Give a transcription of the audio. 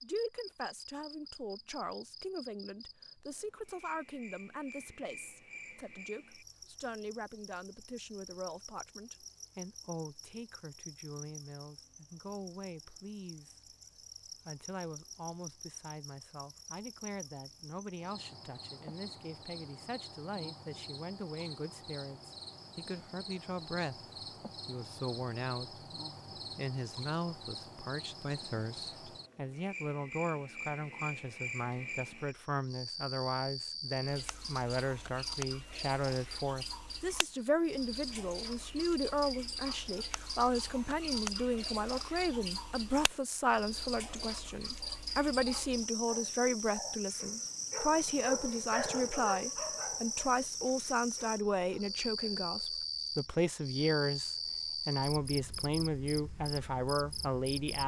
Do you confess to having told Charles, King of England, the secrets of our kingdom and this place? Said the Duke, sternly rapping down the petition with a roll of parchment. And oh, take her to Julian Mills, and go away, please. Until I was almost beside myself, I declared that nobody else should touch it, and this gave Peggotty such delight that she went away in good spirits. He could hardly draw breath. He was so worn out, and his mouth was parched by thirst. As yet, little Dora was quite unconscious of my desperate firmness otherwise. Then as my letters darkly shadowed it forth. This is the very individual who slew the Earl of Ashley while his companion was doing for my Lord Craven. A breathless silence followed the question. Everybody seemed to hold his very breath to listen. Twice he opened his eyes to reply, and twice all sounds died away in a choking gasp. The place of years, and I will be as plain with you as if I were a lady